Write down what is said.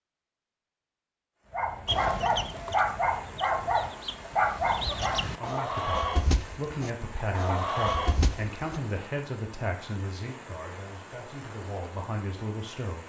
An occupant, looking at the padding on the carpet and counting the heads of the tacks in the zinc guard that was fastened to the wall behind his little stove.